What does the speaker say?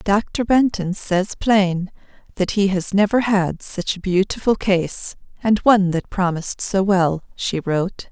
Dr. Benton says plain that he has never had such a beautiful case, and one that promised so well, she wrote.